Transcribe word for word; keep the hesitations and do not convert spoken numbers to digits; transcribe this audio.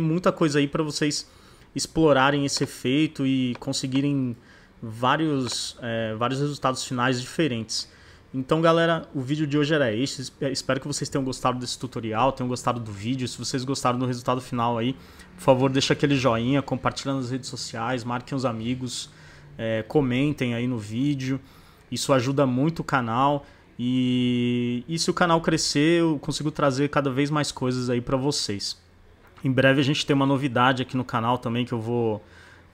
muita coisa aí para vocês explorarem esse efeito e conseguirem vários, é, vários resultados finais diferentes. Então, galera, o vídeo de hoje era este. Espero que vocês tenham gostado desse tutorial, tenham gostado do vídeo. Se vocês gostaram do resultado final aí, por favor, deixa aquele joinha, compartilha nas redes sociais, marquem os amigos, é, comentem aí no vídeo. Isso ajuda muito o canal. E, e se o canal crescer, eu consigo trazer cada vez mais coisas aí para vocês. Em breve a gente tem uma novidade aqui no canal também que eu vou